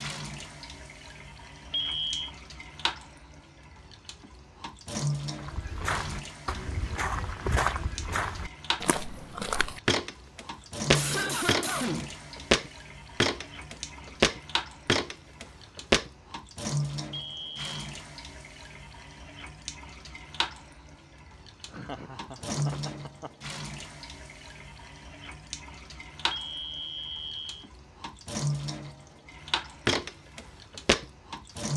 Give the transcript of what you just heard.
(no speech)